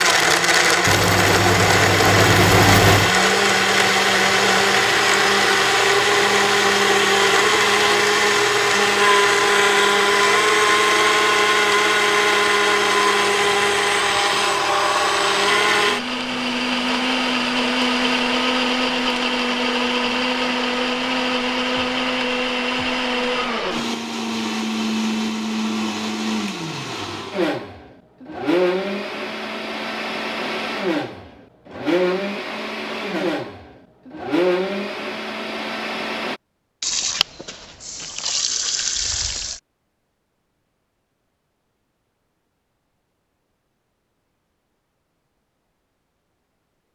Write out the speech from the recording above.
(no speech)